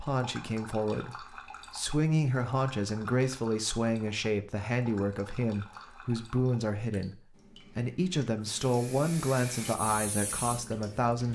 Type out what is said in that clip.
Panchi came forward, swinging her haunches and gracefully swaying a shape the handiwork of him whose boons are hidden, and each of them stole one glance of the eyes that cost them 1,000